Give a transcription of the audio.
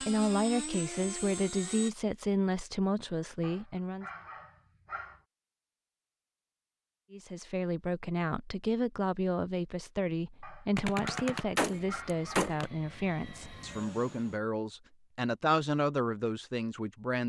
In all lighter cases where the disease sets in less tumultuously and runs has fairly broken out, to give a globule of Apis 30 and to watch the effects of this dose without interference. From broken barrels and 1,000 other of those things which brand